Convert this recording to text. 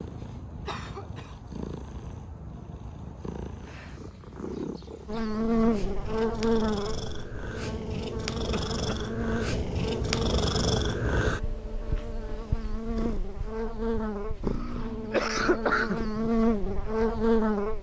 (no speech)